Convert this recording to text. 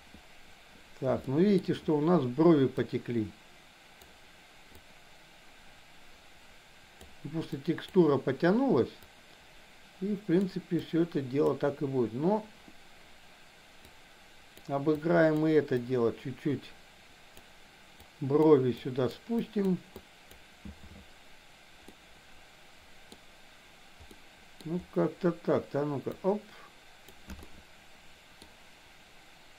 Так, ну видите, что у нас брови потекли. Просто текстура потянулась. И, в принципе, все это дело так и будет. Но обыграем мы это дело. Чуть-чуть брови сюда спустим. Ну, как-то так-то. А ну-ка, оп.